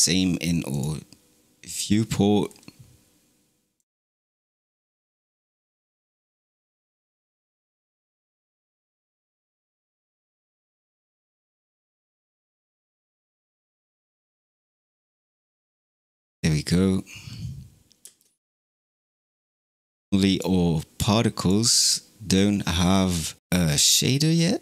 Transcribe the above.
same in our viewport. There we go. Only our particles don't have a shader yet.